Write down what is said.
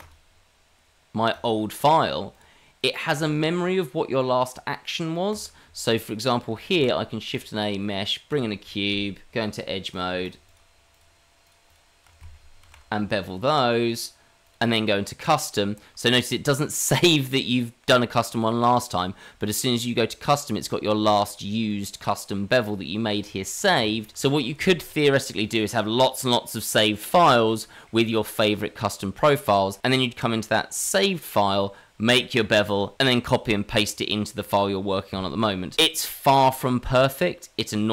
my old file, it has a memory of what your last action was. So for example here I can shift and A mesh, bring in a cube, go into edge mode and bevel those, and then go into custom. So notice it doesn't save that you've done a custom one last time, but as soon as you go to custom, it's got your last used custom bevel that you made here saved. So what you could theoretically do is have lots and lots of saved files with your favorite custom profiles, and then you'd come into that saved file, make your bevel, and then copy and paste it into the file you're working on at the moment. It's far from perfect. It annoys